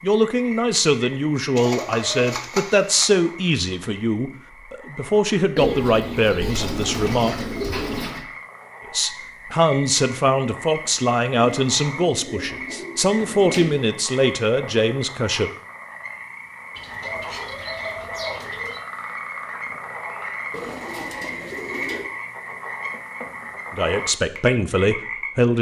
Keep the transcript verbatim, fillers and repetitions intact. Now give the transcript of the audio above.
"You're looking nicer than usual," I said, "but that's so easy for you." Before she had got the right bearings of this remark, Hans had found a fox lying out in some gorse bushes. Some forty minutes later, James Cusher I expect painfully, held